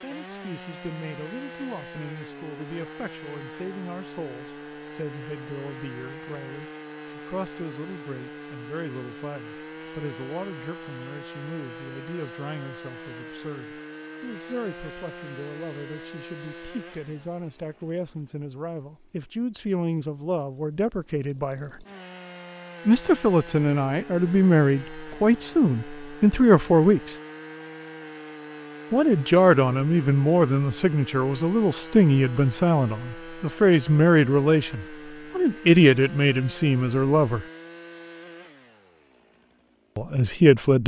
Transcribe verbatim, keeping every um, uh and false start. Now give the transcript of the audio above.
An excuse has been made a little too often in this school to be effectual in saving our souls," said the head girl of the year, dryly. She crossed to his little grate and very little fire, but as the water dripped from her as she moved, the idea of drying herself was absurd. It was very perplexing to her lover that she should be piqued at his honest acquiescence in his rival, if Jude's feelings of love were deprecated by her. "Mister Phillotson and I are to be married quite soon, in three or four weeks." What had jarred on him even more than the signature was a little sting he had been silent on, the phrase married relation. What an idiot it made him seem as her lover, as he had fled